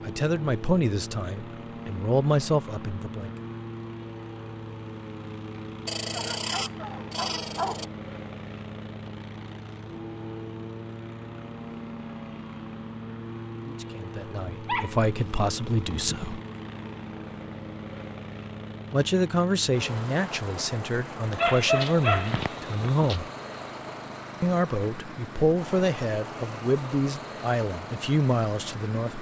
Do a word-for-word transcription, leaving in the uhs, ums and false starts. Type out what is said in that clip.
I tethered my pony this time and rolled myself up into the blanket. Beach camp that night, if I could possibly do so. Much of the conversation naturally centered on the question of our men coming home. In our boat, we pulled for the head of Whidbey's Island, a few miles to the northwest.